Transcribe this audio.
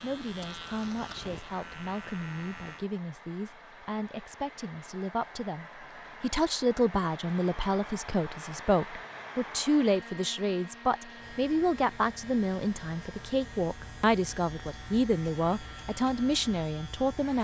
Nobody knows how much she has helped Malcolm and me by giving us these, and expecting us to live up to them." He touched a little badge on the lapel of his coat as he spoke. "We're too late for the charades, but maybe we'll get back to the mill in time for the cakewalk. I discovered what heathen they were. I turned missionary and taught them an